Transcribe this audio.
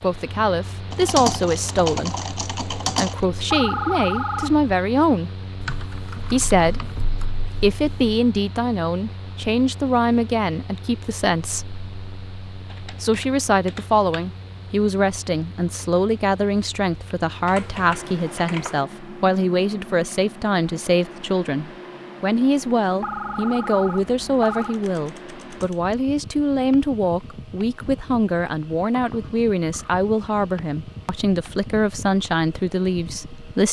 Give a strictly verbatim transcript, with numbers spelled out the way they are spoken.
Quoth the Caliph, "This also is stolen." And quoth she, "Nay, 'tis my very own." He said, "If it be indeed thine own, change the rhyme again and keep the sense." So she recited the following. He was resting and slowly gathering strength for the hard task he had set himself, while he waited for a safe time to save the children. When he is well, he may go whithersoever he will, but while he is too lame to walk, weak with hunger and worn out with weariness, I will harbour him, watching the flicker of sunshine through the leaves,